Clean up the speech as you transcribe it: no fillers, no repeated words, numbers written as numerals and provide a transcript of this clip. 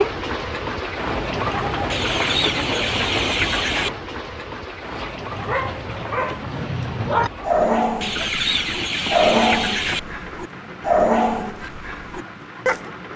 (no speech)